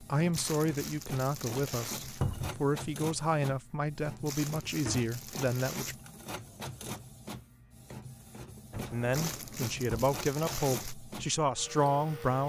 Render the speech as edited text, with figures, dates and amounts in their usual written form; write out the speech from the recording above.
I am sorry that you cannot go with us, for if he goes high enough, my death will be much easier than that which... And then, when she had about given up hope, she saw a strong, brown